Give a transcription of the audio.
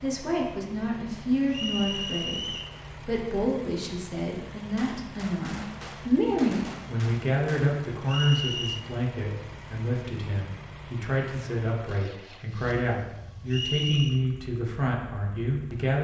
His wife was not afeared nor afraid, but boldly she said, and that anon, Mary! When they gathered up the corners of his blanket and lifted him, he tried to sit upright, and cried out, You're taking me to the front, aren't you?